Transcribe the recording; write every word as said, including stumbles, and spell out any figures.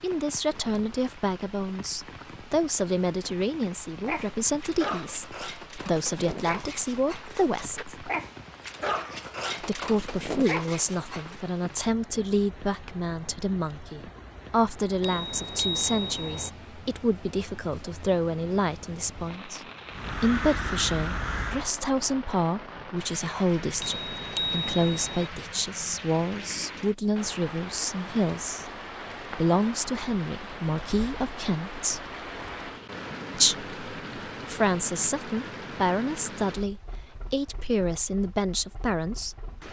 In this rectangle of vagabonds, those of the Mediterranean seaboard represent to the east, those of the Atlantic seaboard the west. The court for fleeing was nothing but an attempt to lead back man to the monkey. After the lapse of two centuries, it would be difficult to throw any light on this point. In Bedfordshire, Resthausen Park, which is a whole district, enclosed by ditches, walls, woodlands, rivers and hills, belongs to Henry, Marquis of Kent. Frances Sutton, Baroness Dudley, eight peeress in the bench of barons,